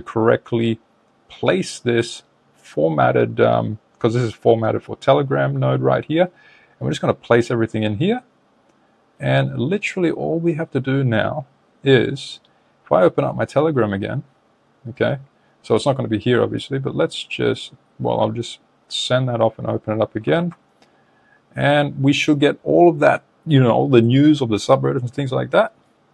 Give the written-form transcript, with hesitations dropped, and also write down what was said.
correctly place this formatted, because this is formatted for Telegram node right here. And we're just going to place everything in here. And literally all we have to do now is, if I open up my Telegram again, okay, so it's not going to be here obviously, but let's just, well, I'll just send that off and open it up again. And we should get all of that, you know, all the news of the subreddits and things like that.